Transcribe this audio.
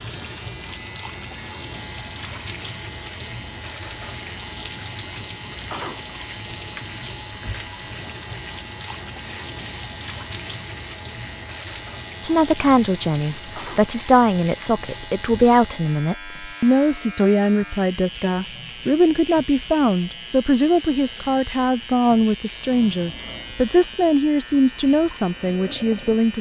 Another candle, Jenny. That is dying in its socket. It will be out in a minute. No, citoyenne, replied Desgas. Reuben could not be found, so presumably his cart has gone with the stranger. But this man here seems to know something which he is willing to